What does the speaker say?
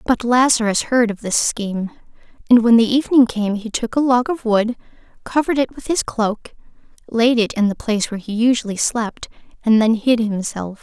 But Lazarus heard of this scheme, and when the evening came, he took a log of wood, covered it with his cloak, laid it in the place where he usually slept, and then hid himself.